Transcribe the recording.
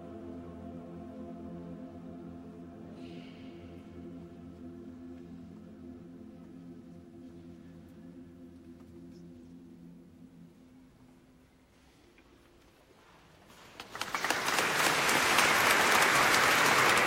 (no speech)